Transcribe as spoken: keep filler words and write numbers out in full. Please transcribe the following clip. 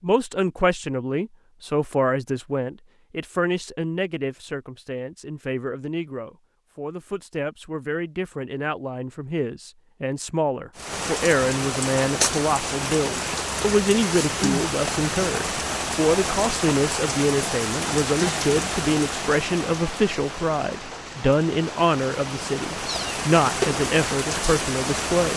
Most unquestionably, so far as this went, it furnished a negative circumstance in favor of the Negro, for the footsteps were very different in outline from his, and smaller, for Aaron was a man of colossal build. Nor was any ridicule thus incurred, for the costliness of the entertainment was understood to be an expression of official pride, done in honor of the city, not as an effort of personal display.